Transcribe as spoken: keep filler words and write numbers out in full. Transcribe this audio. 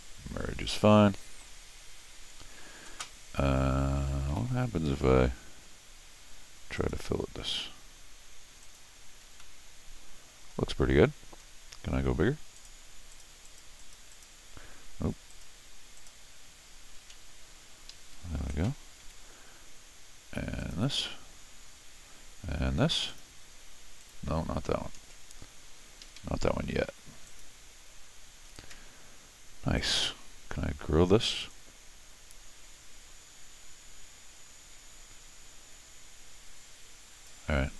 Merge is fine. Uh, what happens if I try to fillet this? Looks pretty good. Can I go bigger? Nope. There we go. And this. And this. No, not that one. Not that one yet. Nice. Can I grill this? Alright.